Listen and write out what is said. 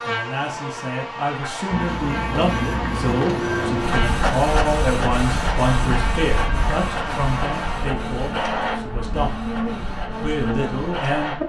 Nancy said, I would sooner be lovely, so to keep all at once one could hear. But from that they thought she was dumb, very little, and